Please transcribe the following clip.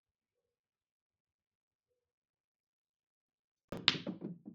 (no speech)